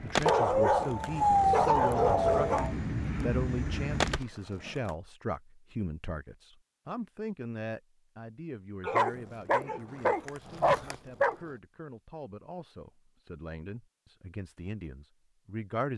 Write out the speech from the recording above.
The trenches were so deep and so well constructed that only chance pieces of shell struck human targets. I'm thinking that idea of yours, Harry, about Yankee reinforcements must have occurred to Colonel Talbot also, said Langdon. Against the Indians, regarded